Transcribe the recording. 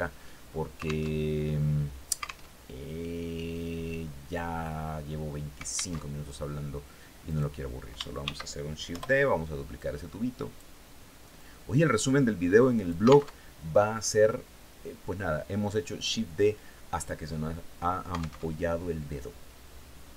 porque ya llevo 25 minutos hablando y no lo quiero aburrir. Solo vamos a hacer un Shift D, vamos a duplicar ese tubito. Hoy el resumen del video en el blog va a ser, pues nada, hemos hecho Shift D hasta que se nos ha ampollado el dedo.